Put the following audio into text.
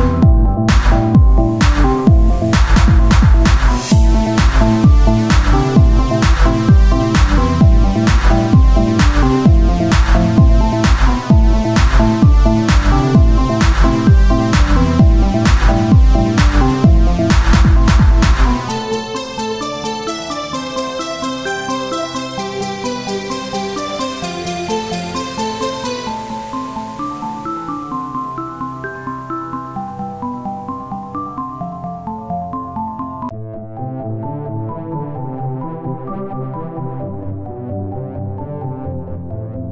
(no speech)